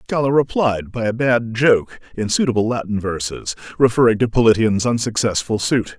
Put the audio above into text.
Galla replied by a bad joke in suitable Latin verses, referring to Politian's unsuccessful suit.